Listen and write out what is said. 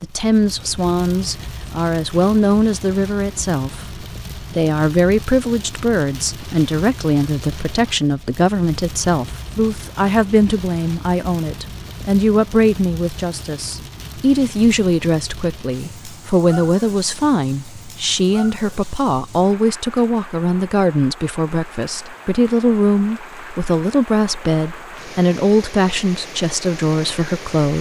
The Thames swans are as well known as the river itself. They are very privileged birds and directly under the protection of the government itself. Ruth, I have been to blame, I own it, and you upbraid me with justice. Edith usually dressed quickly, for when the weather was fine, she and her papa always took a walk around the gardens before breakfast. Pretty little room with a little brass bed and an old-fashioned chest of drawers for her clothes.